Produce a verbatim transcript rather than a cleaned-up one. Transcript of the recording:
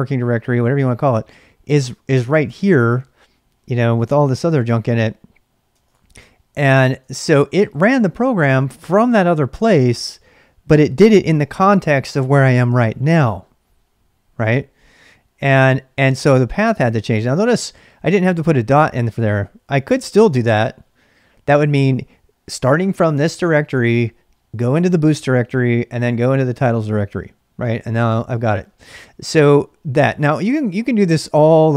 working directory, whatever you want to call it, is is right here, you know, with all this other junk in it. And so it ran the program from that other place, but it did it in the context of where I am right now, right? And and so the path had to change. Now notice I didn't have to put a dot in for there. I could still do that. That would mean starting from this directory, go into the boost directory, and then go into the titles directory, right? And now I've got it. So that now you can you can do this all